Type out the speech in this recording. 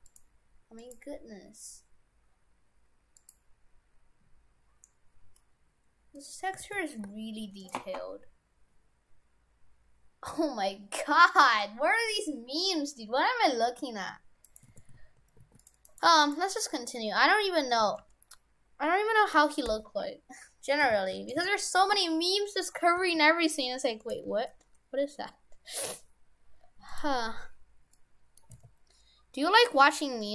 I mean, goodness. This texture is really detailed. Oh my god, what are these memes, dude? What am I looking at? Let's just continue. I don't even know how he looked like, generally, because there's so many memes just covering everything. It's like, wait, what? What is that? Huh. Do you like watching memes?